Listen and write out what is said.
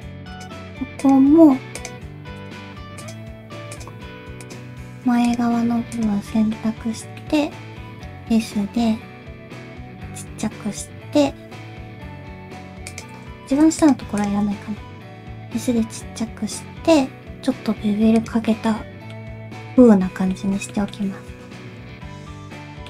ここも前側の部分選択して S でちっちゃくして、一番下のところはいらないかな。S でちっちゃくして、ちょっとベベルかけた風な感じにしておきます。